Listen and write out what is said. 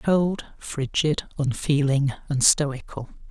cold, frigid, unfeeling, and stoical.